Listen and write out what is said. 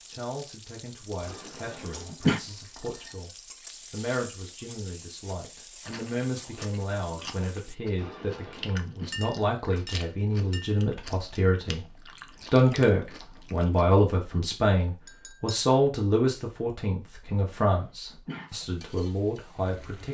Charles had taken to wife Catherine, Princess of Portugal. The marriage was generally disliked, and the murmurs became loud when it appeared that the king was not likely to have any legitimate posterity. Dunkirk, won by Oliver from Spain, was sold to Louis XIV, King of France, to a Lord High Protector.